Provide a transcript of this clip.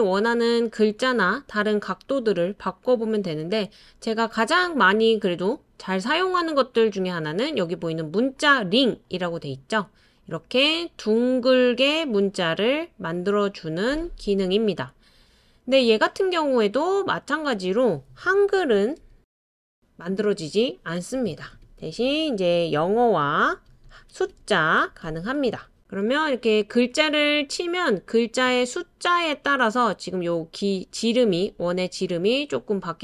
원하는 글자나 다른 각도들을 바꿔보면 되는데 제가 가장 많이 그래도 잘 사용하는 것들 중에 하나는 여기 보이는 문자 링이라고 돼 있죠. 이렇게 둥글게 문자를 만들어주는 기능입니다. 근데 얘 같은 경우에도 마찬가지로 한글은 만들어지지 않습니다. 대신 이제 영어와 숫자 가능합니다. 그러면 이렇게 글자를 치면 글자의 숫자에 따라서 지금 요 지름이, 원의 지름이 조금 바뀌